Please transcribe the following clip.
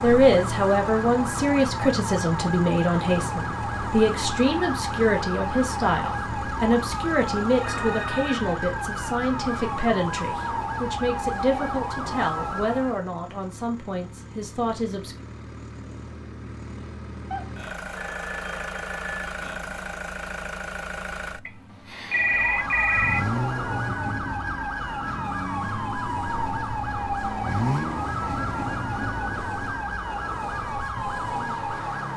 There is, however, one serious criticism to be made on Haseman: the extreme obscurity of his style, an obscurity mixed with occasional bits of scientific pedantry, which makes it difficult to tell whether or not on some points his thought is obscure.